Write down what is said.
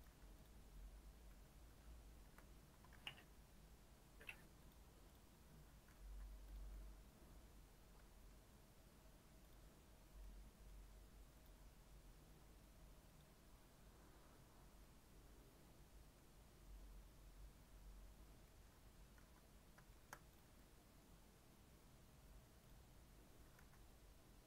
(no speech)